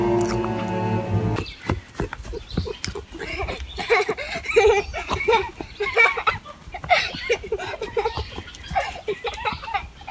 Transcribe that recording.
(no speech)